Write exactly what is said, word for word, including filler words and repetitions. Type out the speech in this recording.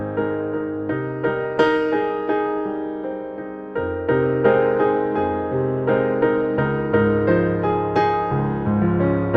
(no speech)